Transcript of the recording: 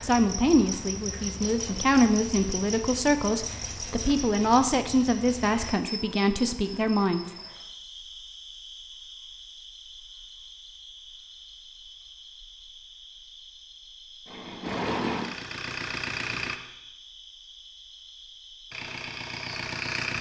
Simultaneously with these moves and counter-moves in political circles, the people in all sections of this vast country began to speak their minds.